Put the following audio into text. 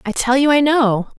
I tell you I know.